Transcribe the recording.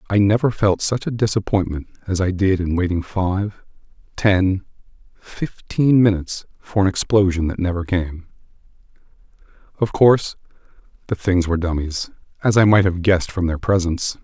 I never felt such a disappointment as I did in waiting 5, 10, 15 minutes for an explosion that never came. Of course, the things were dummies, as I might have guessed from their presence.